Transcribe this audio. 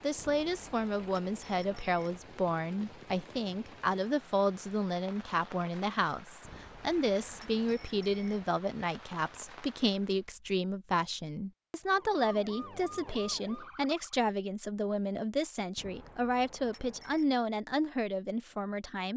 This latest form of women's head apparel was born, I think, out of the folds of the linen cap worn in the house, and this, being repeated in the velvet nightcaps, became the extreme of fashion. It is not the levity, dissipation, and extravagance of the women of this century, arrived to a pitch unknown and unheard of in former times?